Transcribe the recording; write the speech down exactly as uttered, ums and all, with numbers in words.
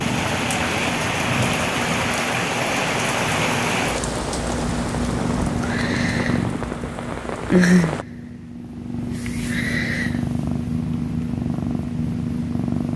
(no speech)